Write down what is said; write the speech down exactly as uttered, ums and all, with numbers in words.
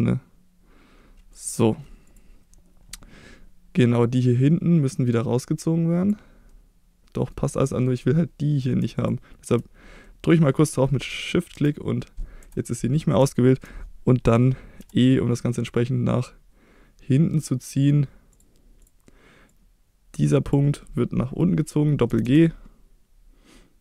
Ne? So. Genau, die hier hinten müssen wieder rausgezogen werden. Doch, passt alles an, nur ich will halt die hier nicht haben. Deshalb drücke ich mal kurz drauf mit Shift-Klick und jetzt ist sie nicht mehr ausgewählt. Und dann E, um das Ganze entsprechend nach hinten zu ziehen. Dieser Punkt wird nach unten gezogen, Doppel-G.